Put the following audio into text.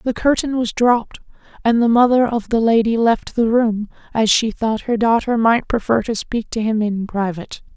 The curtain was dropped, and the mother of the lady left the room, as she thought her daughter might prefer to speak to him in private.